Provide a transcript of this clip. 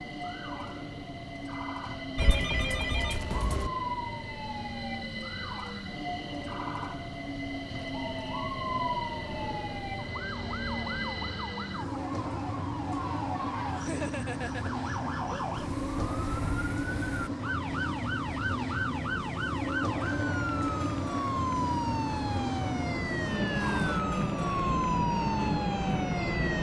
(no speech)